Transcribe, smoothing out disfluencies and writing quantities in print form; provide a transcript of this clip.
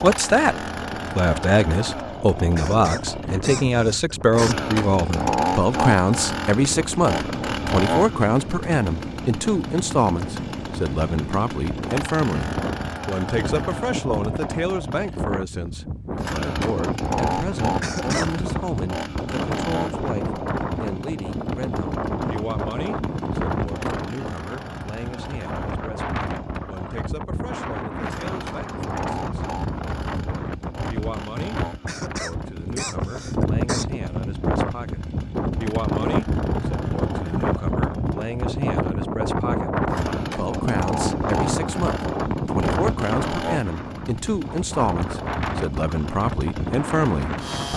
What's that?" laughed Agnes, opening the box and taking out a 6-barreled revolver. 12 crowns every 6 months, 24 crowns per annum, in 2 installments, said Levin promptly and firmly. "One takes up a fresh loan at the Taylor's Bank, for instance," replied Ward. At present, Mrs. Holman, the controller's wife, and Lady Redmond. "You want money?" said Ward to the newcomer, laying his hand on his breastplate. "One takes up a fresh loan at the Taylor's Bank, for instance." "Do you want money?" said Ward to the newcomer, laying his hand on his breast pocket. "Do you want money?" said Ward to the newcomer, laying his hand on his breast pocket. 12 crowns every 6 months, 24 crowns per annum, in 2 installments, said Levin promptly and firmly.